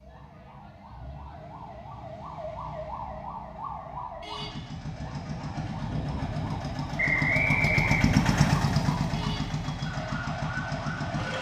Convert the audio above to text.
(no speech)